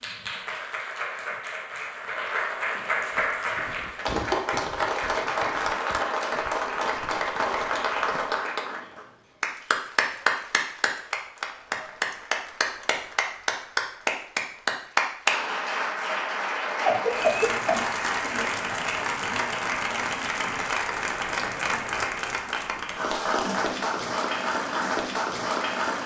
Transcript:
(no speech)